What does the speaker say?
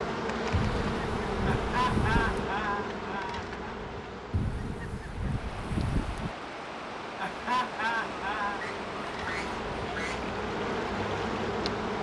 (no speech)